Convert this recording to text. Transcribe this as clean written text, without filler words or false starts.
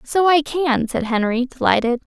"So I can," said Henry, delighted.